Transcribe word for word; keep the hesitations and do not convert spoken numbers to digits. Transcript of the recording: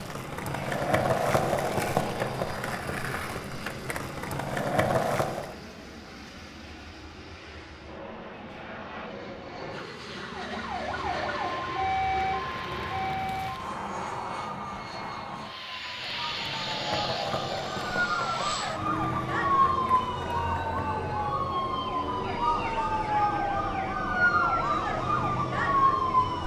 (no speech)